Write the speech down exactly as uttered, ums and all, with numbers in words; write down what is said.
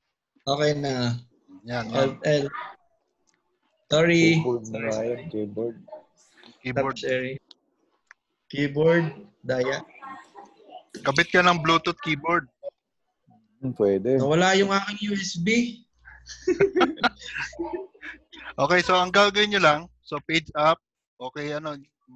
Okay na. Yan. L L. Sorry. Keyboard na nga yun. Keyboard. Keyboard. Keyboard. Daya. Kabit ka ng Bluetooth keyboard. Pwede. Nawala yung aking U S B. Okay, so ang gagawin nyo lang, so page up, okay, ano,